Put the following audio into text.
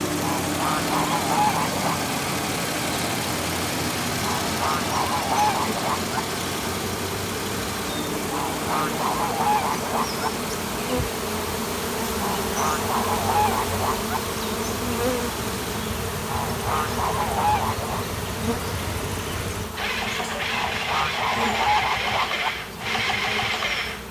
(no speech)